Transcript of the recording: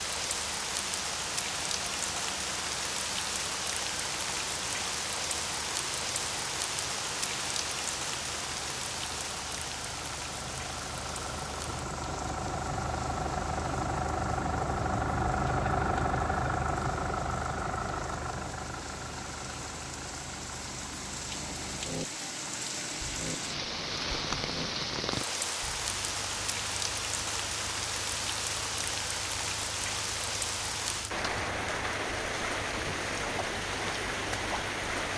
(no speech)